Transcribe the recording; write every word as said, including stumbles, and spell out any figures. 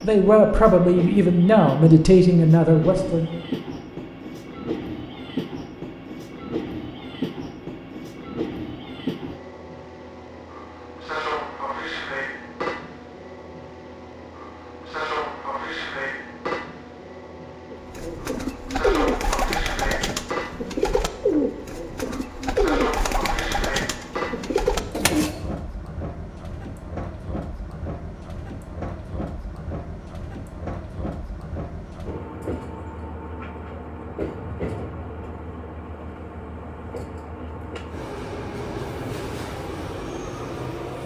They were probably even now meditating another Western.